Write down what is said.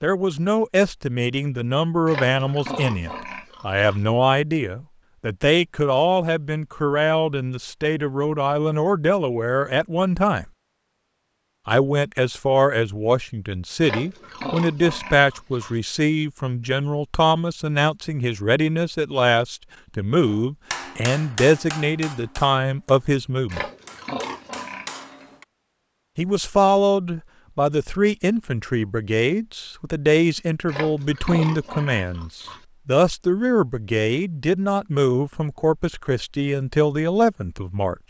There was no estimating the number of animals in him. I have no idea that they could all have been corralled in the state of Rhode Island or Delaware at one time. I went as far as Washington City when a dispatch was received from General Thomas announcing his readiness at last to move and designated the time of his movement. He was followed by the 3 infantry brigades with a day's interval between the commands. Thus the rear brigade did not move from Corpus Christi until the 11th of March.